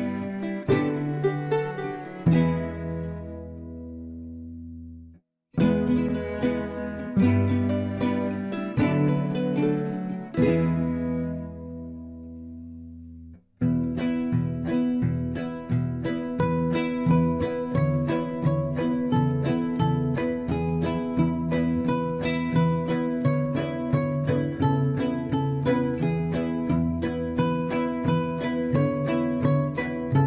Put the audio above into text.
(no speech)